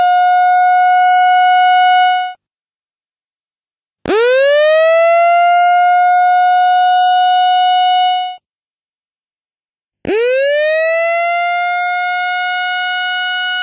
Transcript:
(no speech)